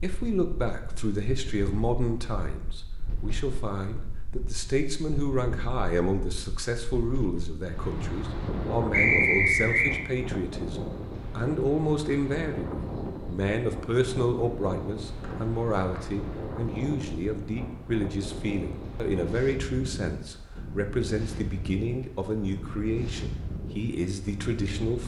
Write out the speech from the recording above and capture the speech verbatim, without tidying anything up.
If we look back through the history of modern times, we shall find that the statesmen who rank high among the successful rulers of their countries are men of unselfish patriotism and almost invariably men of personal uprightness and morality and usually of deep religious feeling. In a very true sense, represents the beginning of a new creation. He is the traditional